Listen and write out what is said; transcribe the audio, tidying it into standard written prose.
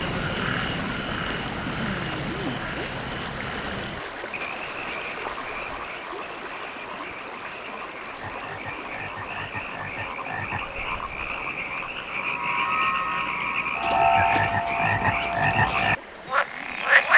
(no speech)